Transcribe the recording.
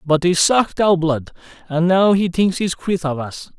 But he sucked our blood, and now he thinks he's quit of us.